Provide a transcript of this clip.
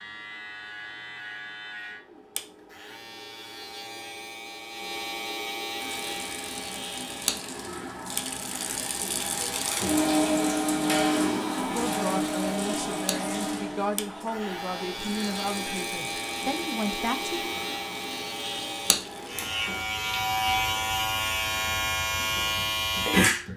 Guarded wholly by the opinion of other people. Then he went back to him?